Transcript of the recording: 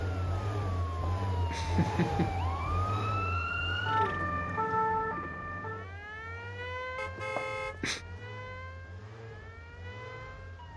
(no speech)